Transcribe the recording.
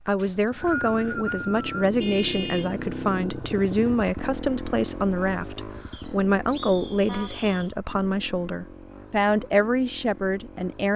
I was therefore going with as much resignation as I could find to resume my accustomed place on the raft, when my uncle laid his hand upon my shoulder. "Found every shepherd and errant